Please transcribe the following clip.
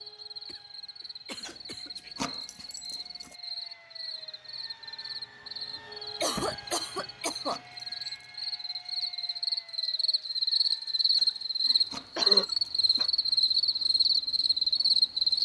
(no speech)